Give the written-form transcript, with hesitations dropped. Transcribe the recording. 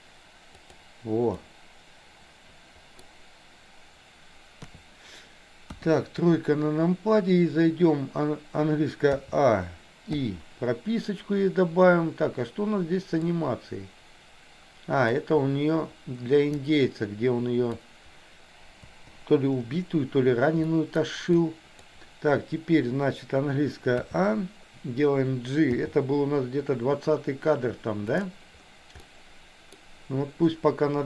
О! Так, тройка на нампаде, и зайдем английское А и прописочку ей добавим. Так, а что у нас здесь с анимацией? А, это у нее для индейца, где он ее то ли убитую, то ли раненую тащил. Так, теперь, значит, английское А, делаем G. Это был у нас где-то 20-й кадр там, да? Ну вот пусть пока на